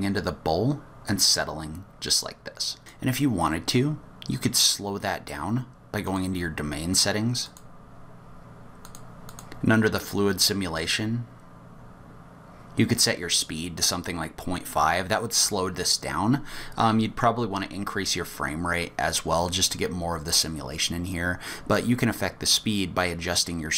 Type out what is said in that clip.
into the bowl and settling just like this. And if you wanted to, you could slow that down by going into your domain settings. And under the fluid simulation, you could set your speed to something like 0.5. That would slow this down. You'd probably want to increase your frame rate as well just to get more of the simulation in here. But you can affect the speed by adjusting your